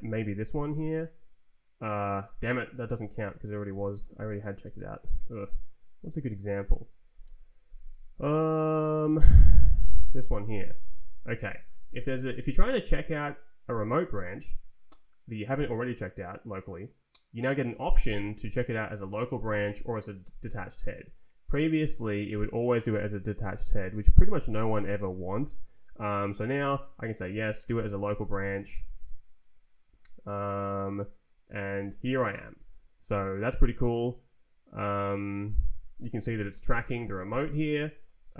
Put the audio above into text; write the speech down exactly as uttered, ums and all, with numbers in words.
maybe this one here. Uh, damn it, that doesn't count because it already was. I already had checked it out. Ugh. What's a good example? Um, this one here. Okay, if there's a, if you're trying to check out a remote branch that you haven't already checked out locally, you now get an option to check it out as a local branch or as a detached head. Previously, it would always do it as a detached head, which pretty much no one ever wants. Um, so now I can say yes, do it as a local branch. Um, and here I am. So that's pretty cool. Um, you can see that it's tracking the remote here.